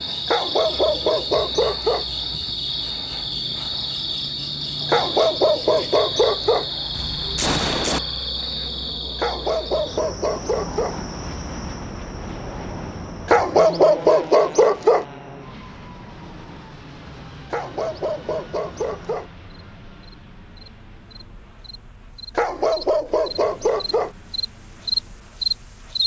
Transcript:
(no speech)